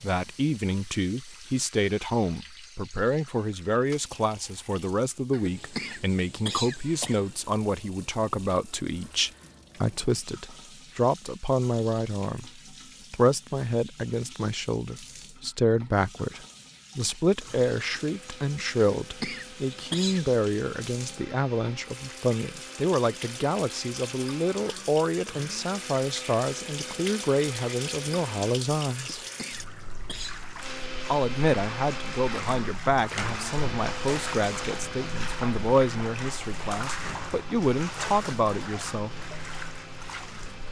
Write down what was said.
That evening, too, he stayed at home, preparing for his various classes for the rest of the week and making copious notes on what he would talk about to each. I twisted, dropped upon my right arm, thrust my head against my shoulder, stared backward. The split air shrieked and shrilled, a keen barrier against the avalanche of thunder. They were like the galaxies of the little aureate and sapphire stars in the clear gray heavens of Norhala's eyes. I'll admit I had to go behind your back and have some of my postgrads get statements from the boys in your history class, but you wouldn't talk about it yourself.